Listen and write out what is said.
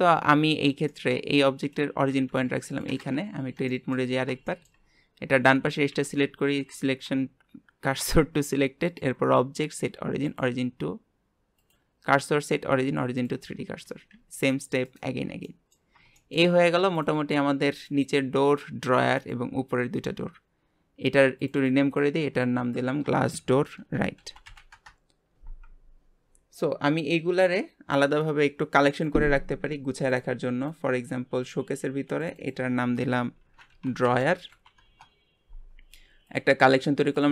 তো আমি এই ক্ষেত্রে এই অবজেক্টের অরিজিন পয়েন্ট রাখছিলাম এইখানে। আমি একটু এডিট মোডে যাই আরেকবার, এটা ডান পাশে এসটা সিলেক্ট করি, সিলেকশন কার্সর টু সিলেক্টেড, এরপর object set origin, origin two cursor set origin, origin two 3D cursor, same step again. এই হয়ে গেল মোটামুটি আমাদের নিচের ডোর, ড্রয়ার এবং উপরের দুইটা ডোর। এটার একটু রিনেম করে দিই, এটার নাম দিলাম গ্লাস ডোর রাইট। সো আমি এইগুলারে আলাদাভাবে একটু কালেকশন করে রাখতে পারি গুছায় রাখার জন্য। ফর এক্সাম্পল শোকেসের ভিতরে এটার নাম দিলাম ড্রয়ার, একটা কালেকশন তৈরি করলাম